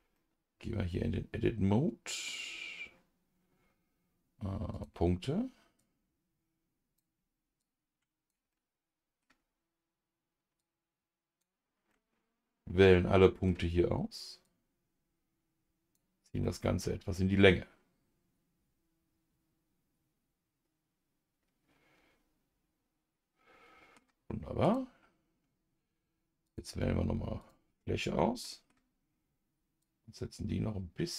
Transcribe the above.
Gehen wir hier in den Edit Mode. Punkte. Wählen alle Punkte hier aus. Ziehen das Ganze etwas in die Länge. Wunderbar. Jetzt wählen wir nochmal Fläche aus. Und setzen die noch ein